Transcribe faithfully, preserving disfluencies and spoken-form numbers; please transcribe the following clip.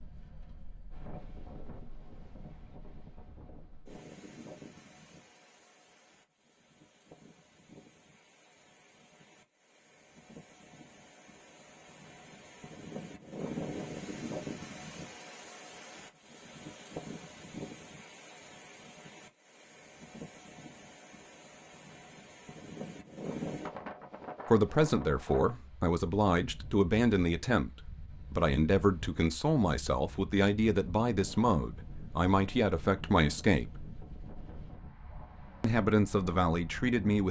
For the present, therefore, I was obliged to abandon the attempt; but I endeavoured to console myself with the idea that by this mode I might yet effect my escape. The inhabitants of the valley treated me with